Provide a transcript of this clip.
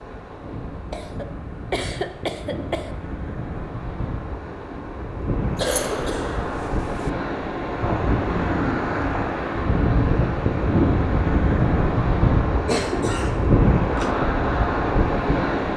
(no speech)